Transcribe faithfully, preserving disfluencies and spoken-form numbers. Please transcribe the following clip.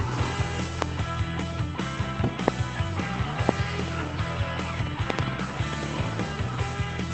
(no speech)